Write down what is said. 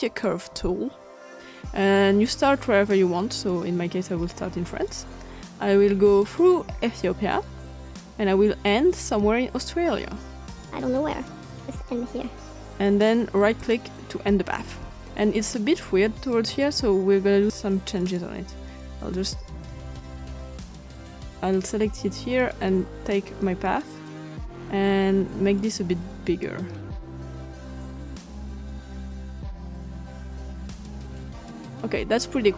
a curve tool. And you start wherever you want, so in my case I will start in France. I will go through Ethiopia, and I will end somewhere in Australia. I don't know where, just end here. And then right click to end the path. And it's a bit weird towards here, so we're gonna do some changes on it. I'll select it here and take my path and make this a bit bigger. Okay, that's pretty cool.